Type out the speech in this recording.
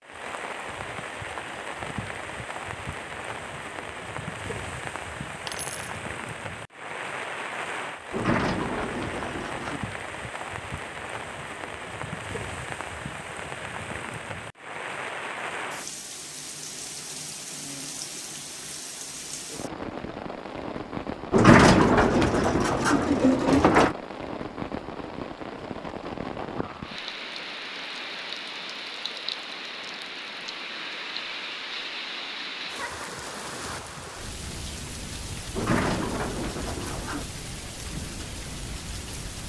(no speech)